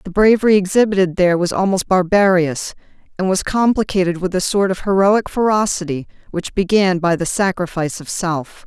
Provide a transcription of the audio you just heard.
The bravery exhibited there was almost barbarous, and was complicated with a sort of heroic ferocity which began by the sacrifice of self.